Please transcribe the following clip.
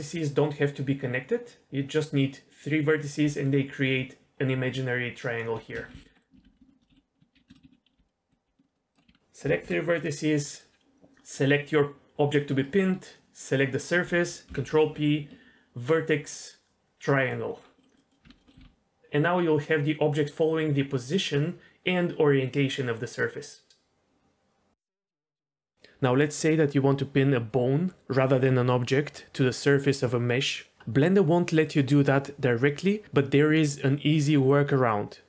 vertices don't have to be connected. You just need 3 vertices and they create an imaginary triangle here. Select 3 vertices, select your object to be pinned, select the surface, Control P, vertex, triangle. And now you'll have the object following the position and orientation of the surface. Now let's say that you want to pin a bone rather than an object to the surface of a mesh. Blender won't let you do that directly, but there is an easy workaround.